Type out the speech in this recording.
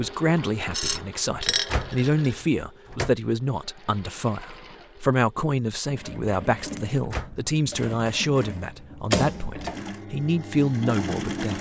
was grandly happy and excited, and his only fear was that he was not under fire. From our coign of safety with our backs to the hill, the teamster and I assured him that, on that point, he need feel no more but doubt.